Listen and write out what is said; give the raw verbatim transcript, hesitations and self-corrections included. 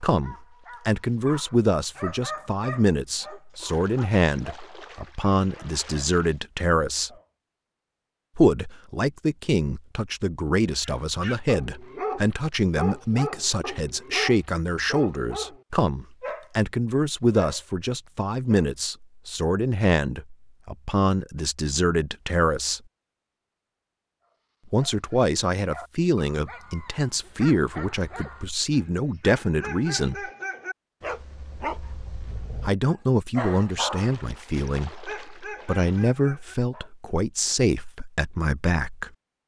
Come and converse with us for just five minutes, sword in hand, upon this deserted terrace. Would, like the king, touch the greatest of us on the head, and touching them make such heads shake on their shoulders. Come and converse with us for just five minutes, sword in hand, upon this deserted terrace. Once or twice I had a feeling of intense fear for which I could perceive no definite reason. I don't know if you will understand my feeling, but I never felt quite safe at my back.